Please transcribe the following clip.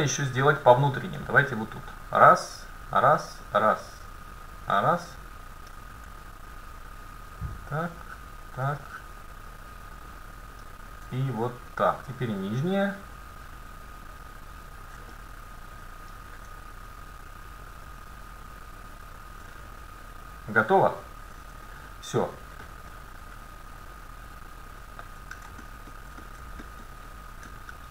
еще сделать по внутренним. Давайте вот тут. Раз, раз, раз. Раз. Так, так. И вот так. Теперь нижнее. Готово? Все.